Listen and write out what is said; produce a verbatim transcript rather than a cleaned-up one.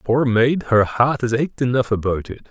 Poor maid, her heart is ached enough about it.